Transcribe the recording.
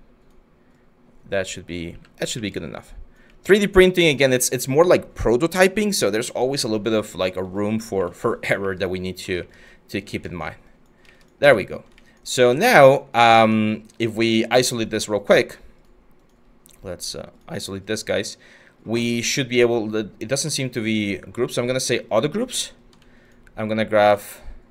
That should be good enough. 3D printing, again, it's more like prototyping, so there's always a little bit of like a room for error that we need to keep in mind. There we go. So now, if we isolate this real quick, let's isolate this, guys. We should be able to, it doesn't seem to be groups, so I'm gonna say other groups. I'm gonna grab